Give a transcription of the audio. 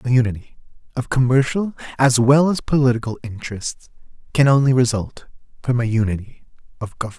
unity of commercial as well as political interests can only result from a unity of government.